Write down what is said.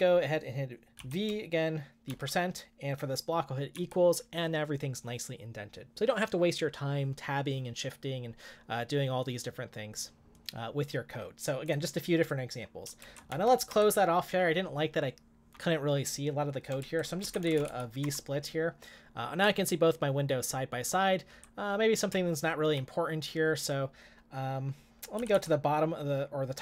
go ahead and hit V again, the %, and for this block I'll hit equals, and everything's nicely indented. So you don't have to waste your time tabbing and shifting and doing all these different things with your code. So again, just a few different examples. Now let's close that off here. I didn't like that I couldn't really see a lot of the code here, so I'm just going to do a V split here. Now I can see both my windows side by side. Maybe something that's not really important here, so let me go to the bottom of the